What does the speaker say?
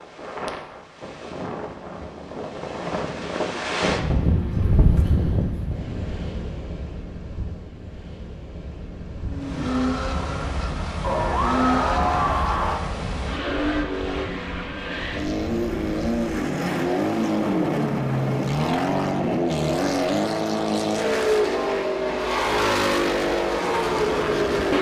(no speech)